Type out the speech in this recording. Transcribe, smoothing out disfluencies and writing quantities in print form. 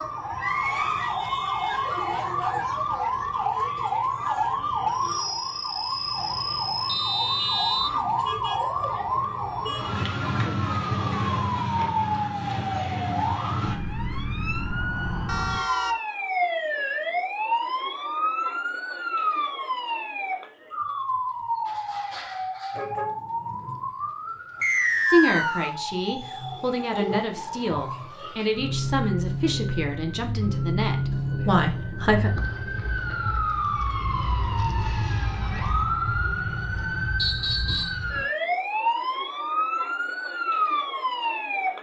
"Singer," cried she, holding out a net of steel, and at each summons a fish appeared and jumped into the net. "Why, I've